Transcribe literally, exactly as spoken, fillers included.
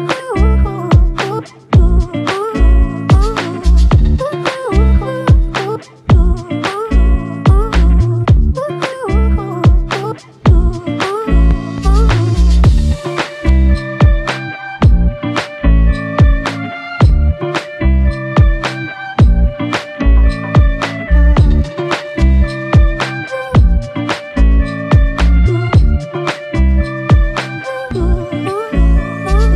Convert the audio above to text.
(no speech)